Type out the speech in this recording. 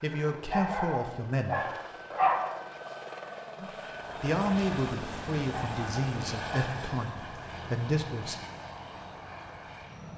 If you are careful of your men, the army will be free from disease at any time, and this will